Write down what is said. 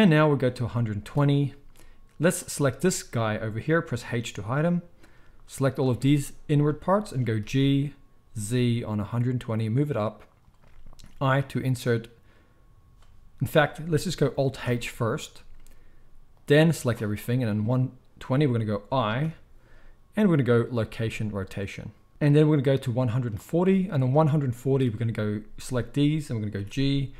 And now we'll go to 120. Let's select this guy over here, press H to hide him. Select all of these inward parts and go G, Z on 120, move it up. I to insert. In fact, let's just go Alt H first. Then select everything, and on 120 we're going to go I, and we're going to go location rotation. And then we're going to go to 140, and on 140 we're going to go select these, and we're going to go G,